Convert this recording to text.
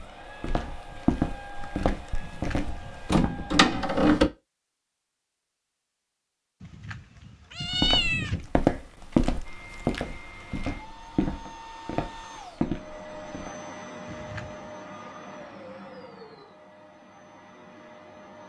(no speech)